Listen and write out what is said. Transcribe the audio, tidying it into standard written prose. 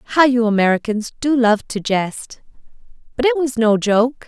How you Americans do love to jest. But it was no joke.